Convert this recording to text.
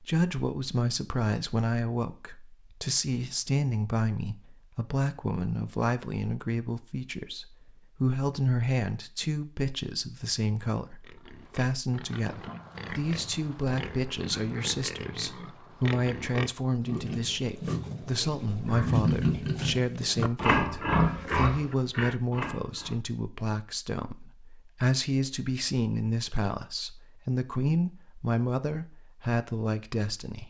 Judge what was my surprise when I awoke, to see standing by me a black woman of lively and agreeable features, who held in her hand 2 bitches of the same color, fastened together. These 2 black bitches are your sisters, whom I have transformed into this shape. The Sultan, my father, shared the same fate, for he was metamorphosed into a black stone, as he is to be seen in this palace, and the Queen, my mother, had the like destiny.